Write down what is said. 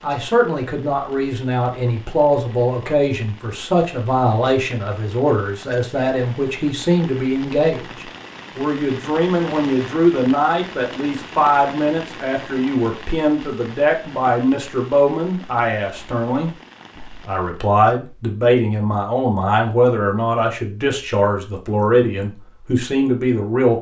I certainly could not reason out any plausible occasion for such a violation of his orders as that in which he seemed to be engaged. Were you dreaming when you drew the knife at least 5 minutes after you were pinned to the deck by Mr. Bowman? I asked sternly. I replied, debating in my own mind whether or not I should discharge the Floridian, who seemed to be the real